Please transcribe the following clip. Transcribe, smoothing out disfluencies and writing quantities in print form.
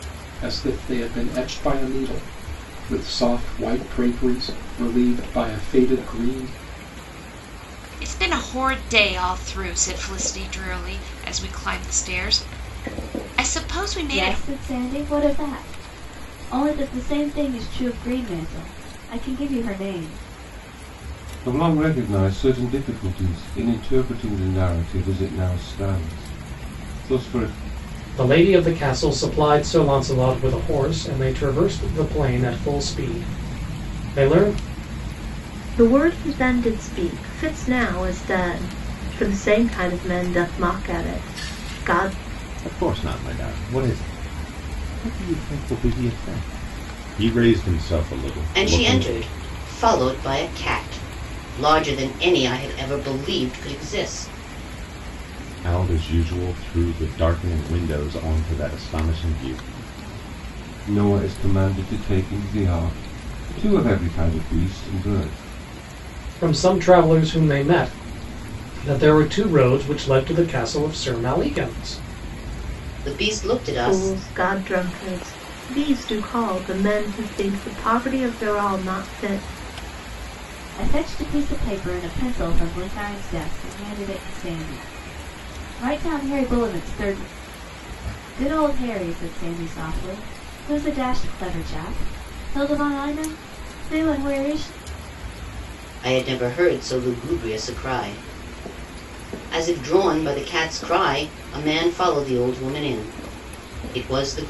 as if they had been etched by a needle, with soft white draperies relieved by a faded green. "It's been a horrid day all through," said Felicity drearily as we climbed the stairs. "I suppose we made it—" "Yes," said Sandy. "What of that? Only that the same thing is true of Greenmantle. I can give you her name." "I've long recognized certain difficulties in interpreting the narrative as it now stands. Thus for The lady of the castle supplied Sir Launcelot with a horse, and they traversed the plain at full speed. They learned the word whose then did speak fits now as then, for the same kind of men doth mock at it. God. Of course not, my darling. What is it? What do you think will be the effect? He raised himself a little. And she entered, followed by a cat, larger than any I had ever believed could exist. Out as usual through the darkening windows onto that astonishing view. Noah is commanded to take into the ark 2 of every kind of beast and bird. From some travelers whom they met, that there were 2 roads which led to the castle of Sir Maleagans. The beast looked at us. Fools, God-drunkards, these do call the men who think the poverty of their all not fit. I fetched a piece of paper and a pencil from Blenheimer's desk and handed it to Sandy. "Write down Harry Bulliman's 3rd. "Good old Harry," said Sandy softly. "He was a dashed clever chap. Hilda von Einem? No, and where is she?" I had never heard so lugubrious a cry. As if drawn by the cat's cry, a man followed the old woman in. It was the